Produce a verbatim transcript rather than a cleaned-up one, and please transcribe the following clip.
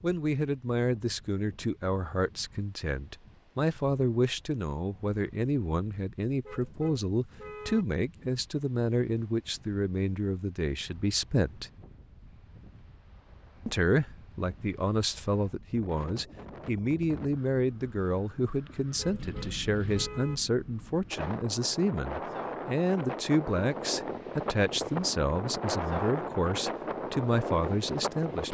When we had admired the schooner to our heart's content, my father wished to know whether any one had any proposal to make as to the manner in which the remainder of the day should be spent. The inventor, like the honest fellow that he was, immediately married the girl who had consented to share his uncertain fortune as a seaman, and the two blacks attached themselves, as a matter of course, to my father's establishment.